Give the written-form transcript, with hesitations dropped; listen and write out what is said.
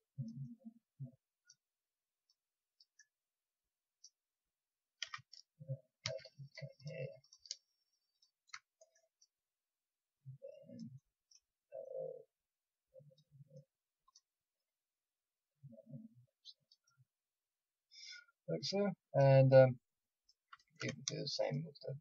like so, and we do the same with the